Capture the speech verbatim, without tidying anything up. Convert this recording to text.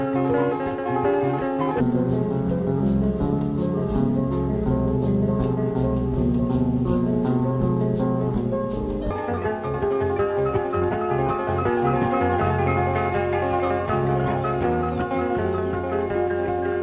(no speech)